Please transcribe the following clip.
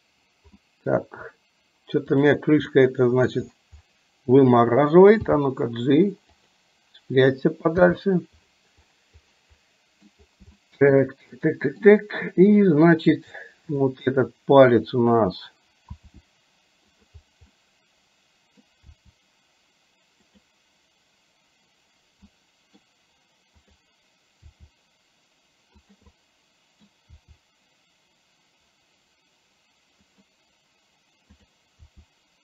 Так, что-то меня крышка это, значит, вымораживает. А ну-ка, G, спрячься подальше. Так. И, значит, вот этот палец у нас